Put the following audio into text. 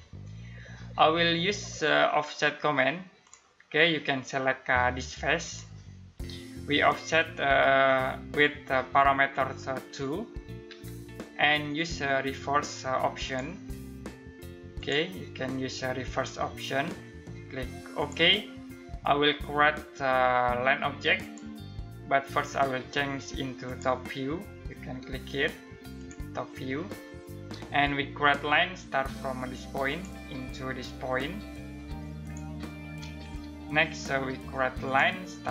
I will use offset command. Okay, you can select this face. We offset with parameters 2 and use reverse option. Okay, you can use reverse option. Click OK. I will create line object, but first I will change into top view. You can click here, top view, and we create line start from this point into this point. Next we create line start